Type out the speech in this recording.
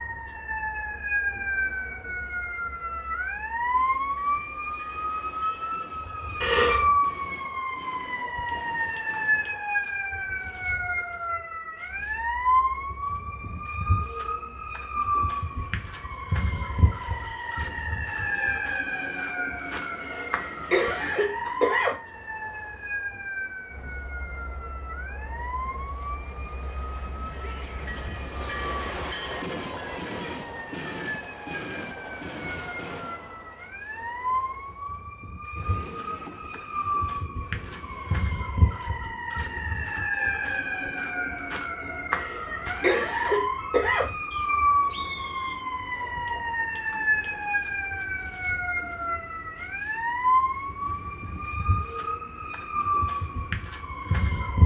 (no speech)